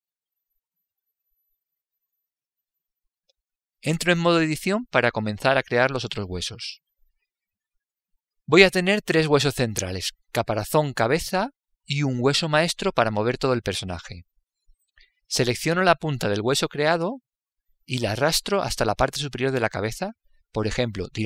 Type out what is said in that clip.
Entro en modo edición para comenzar a crear los otros huesos. Voy a tener 3 huesos centrales, caparazón, cabeza y un hueso maestro para mover todo el personaje. Selecciono la punta del hueso creado y la arrastro hasta la parte superior de la cabeza, por ejemplo,